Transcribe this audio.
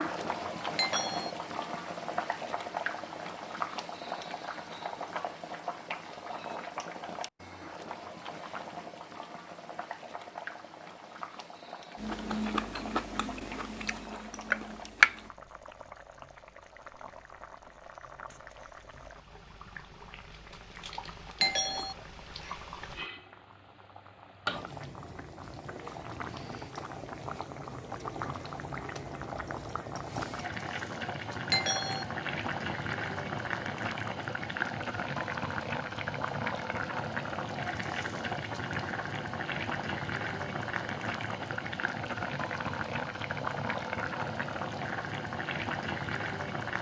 (no speech)